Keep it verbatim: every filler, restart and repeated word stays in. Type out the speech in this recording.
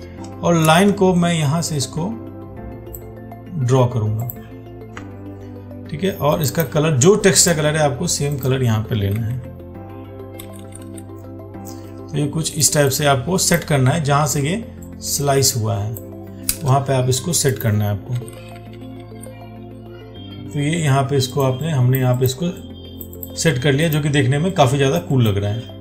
और लाइन को मैं यहां से इसको ड्रॉ करूंगा, ठीक है। और इसका कलर जो टेक्स्ट का कलर है आपको सेम कलर यहां पे लेना है। तो ये कुछ इस टाइप से आपको सेट करना है, जहां से ये स्लाइस हुआ है वहां पे आप इसको सेट करना है आपको। तो ये यहाँ पे इसको आपने हमने यहाँ पे इसको सेट कर लिया, जो कि देखने में काफी ज्यादा कूल लग रहा है।